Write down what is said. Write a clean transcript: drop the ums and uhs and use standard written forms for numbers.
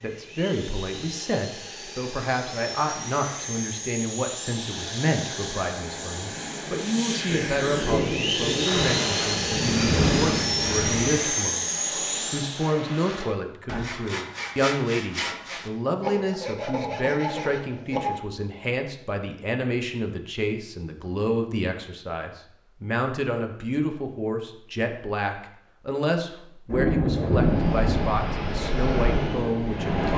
That's very politely said, though perhaps I ought not to understand in what sense it was meant, replied Miss Vernon. But you will see a better apology for a little negligence than you need a horse for the lift floors, whose forms no toilet could improve. Young lady, the loveliness of whose very striking features was enhanced by the animation of the chase and the glow of the exercise, mounted on a beautiful horse, jet black, unless where he was flecked by spots of the snow-white foam which embossed